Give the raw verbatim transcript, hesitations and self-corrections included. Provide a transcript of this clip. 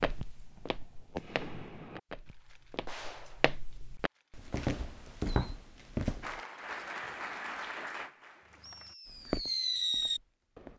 (no speech)